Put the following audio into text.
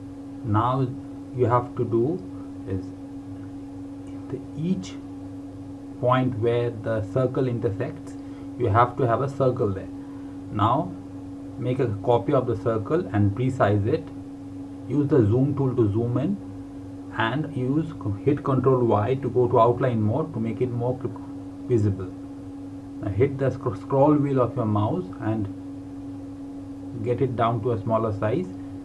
Now you have to do is each point where the circle intersects, you have to have a circle there. Now make a copy of the circle and resize it. Use the zoom tool to zoom in and hit Ctrl Y to go to outline mode to make it more visible. Now hit the scroll wheel of your mouse and get it down to a smaller size